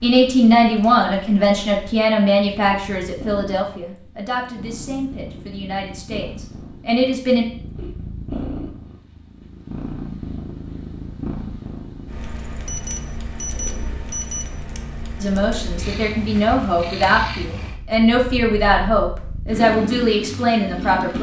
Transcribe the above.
In 1891, a convention of piano manufacturers at Philadelphia adopted this same pitch for the United States, and it has been emotions that there can be no hope without fear, and no fear without hope, as I will duly explain in the proper place.